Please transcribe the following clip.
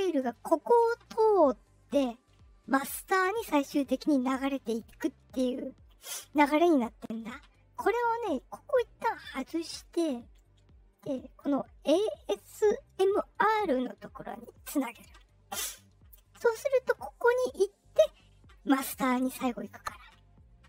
イルがここを通ってマスターに最終的に流れていくっていう流れになってんだ。これをね、ここ一旦外して、で、この ASMR のところにつなげる。そうするとここに行ってマスターに最後行くから。